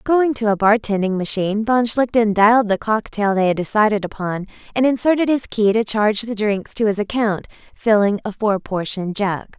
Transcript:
Going to a bartending machine, von Schlichten dialed the cocktail they had decided upon and inserted his key to charge the drinks to his account, filling a 4-portion jug.